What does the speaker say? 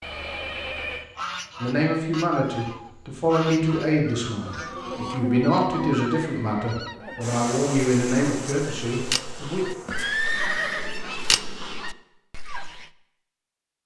In the name of humanity, to follow me to aid this man. If you be not, it is a different matter, but I warn you in the name of courtesy.